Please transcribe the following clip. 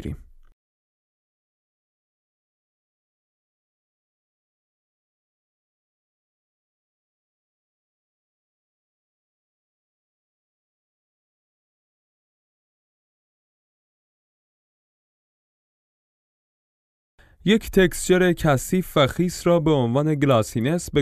metri. یک تکسچر کثیف و خیس را به عنوان گلاسینس به